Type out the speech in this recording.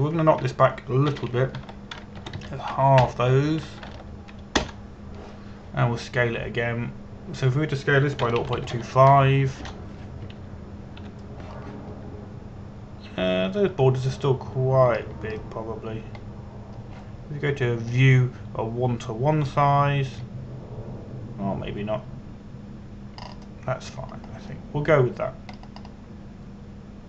We're going to knock this back a little bit, half those, and we'll scale it again. So if we were to scale this by 0.25, those borders are still quite big probably. If we go to view a 1:1 size, or maybe not, that's fine I think. We'll go with that.